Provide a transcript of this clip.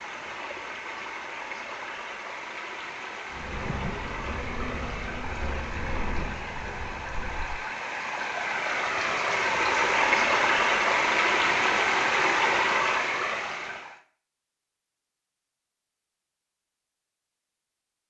(no speech)